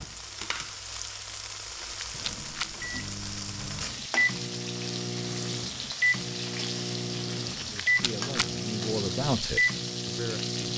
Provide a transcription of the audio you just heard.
All about it.